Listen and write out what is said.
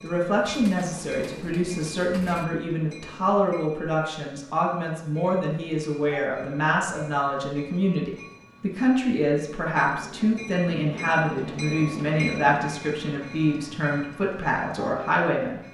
The reflection necessary to produce a certain number even of tolerable productions augments more than he is aware of the mass of knowledge in the community. The country is, perhaps, too thinly inhabited to produce many of that description of thieves termed footpads or highwaymen.